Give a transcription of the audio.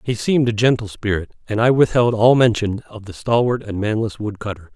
He seemed a gentle spirit, and I withheld all mention of the stalwart and manless woodcutter.